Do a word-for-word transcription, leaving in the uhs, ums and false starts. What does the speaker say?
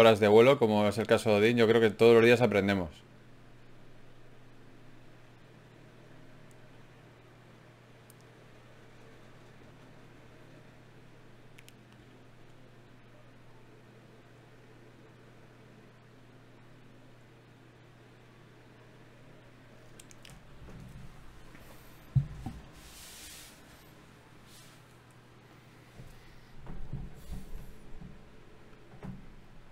horas de vuelo, como es el caso de Odín, yo creo que todos los días aprendemos.